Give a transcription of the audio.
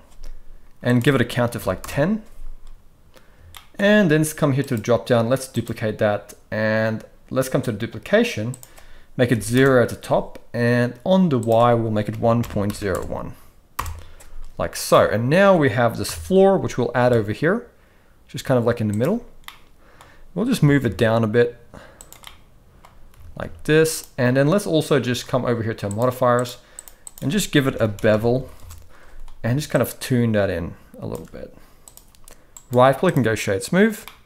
and give it a count of like 10. And then come here to the drop down. Let's duplicate that, and let's come to the duplication, make it 0 at the top, and on the Y we'll make it 1.01, like so. And now we have this floor, which we'll add over here, just kind of like in the middle. We'll just move it down a bit like this. And then let's also just come over here to our modifiers and just give it a bevel and just kind of tune that in a little bit. Right click and go shade smooth.